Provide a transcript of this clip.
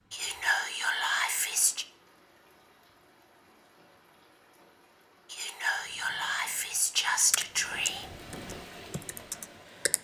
You know your life is just a dream.